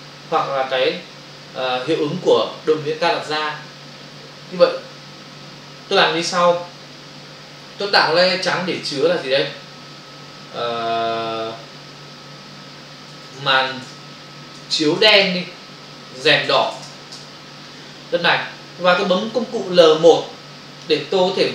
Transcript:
hoặc là cái hiệu ứng của đồng biến ca đặt ra. Như vậy tôi làm như sau. Tôi tạo layer trắng để chứa là gì đây? Màn chiếu đen đi, rèm đỏ đất này, và tôi bấm công cụ L1 để tôi có thể